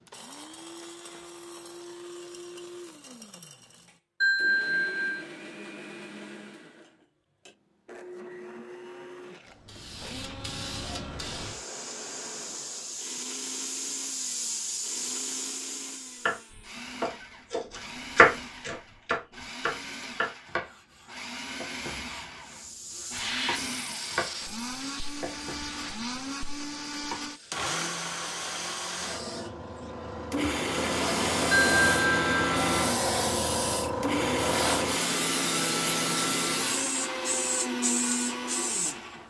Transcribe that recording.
(no speech)